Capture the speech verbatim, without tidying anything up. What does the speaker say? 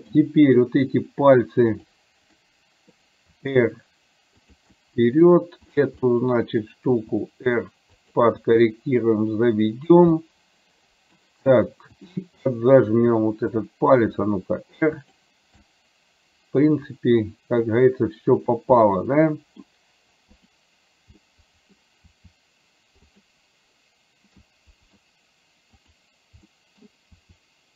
Теперь вот эти пальцы R вперед. Эту, значит, штуку R подкорректируем, заведем. Так, подзажмем вот этот палец, а ну-ка, R. В принципе, как говорится, все попало, да?